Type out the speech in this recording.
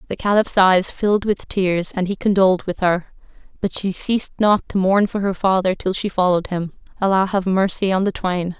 The Caliph's eyes filled with tears, and he condoled with her, but she ceased not to mourn for her father till she followed him. Allah have mercy on the twain.